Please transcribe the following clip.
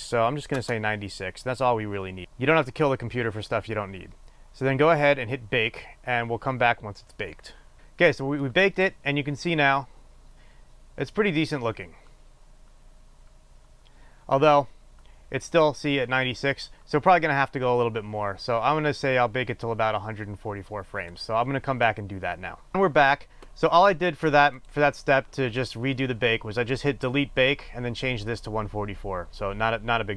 So I'm just going to say 96. That's all we really need. You don't have to kill the computer for stuff you don't need. So then go ahead and hit bake, and we'll come back once it's baked. Okay, so we baked it, and you can see now it's pretty decent looking. Although it's still, see, at 96, so probably going to have to go a little bit more. So I'm going to say I'll bake it till about 144 frames. So I'm going to come back and do that now. And we're back. So all I did for that step to just redo the bake was I just hit delete bake and then change this to 144. So not a big